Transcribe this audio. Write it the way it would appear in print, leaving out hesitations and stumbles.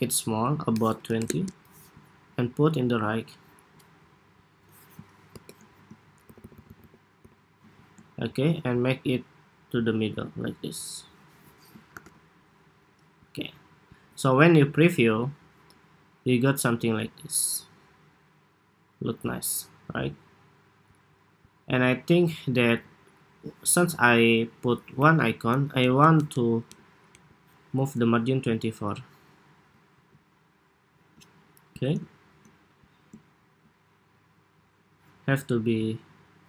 it small, about 20, and put in the right. Okay, and make it to the middle like this. Okay, so when you preview, you got something like this. Look nice, right? And I think that since I put one icon, I want to move the margin 24. Okay, have to be